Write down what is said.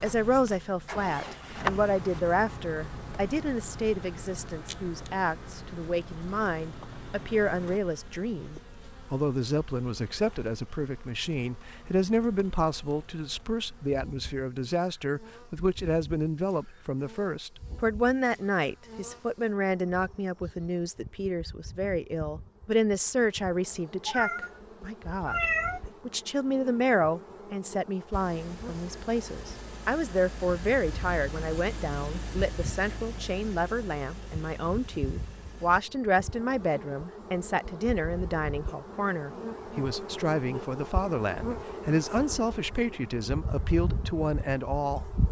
As I rose I fell flat, and what I did thereafter, I did in a state of existence whose acts, to the waking mind, appear unrealist dream. Although the Zeppelin was accepted as a perfect machine, it has never been possible to disperse the atmosphere of disaster with which it has been enveloped from the first. Toward 1 that night, his footman ran to knock me up with the news that Peters was very ill. But in this search I received a check, my God, which chilled me to the marrow and set me flying from these places. I was therefore very tired when I went down, lit the central chain lever lamp, and my own too, washed and dressed in my bedroom, and sat to dinner in the dining hall corner. He was striving for the fatherland, and his unselfish patriotism appealed to one and all.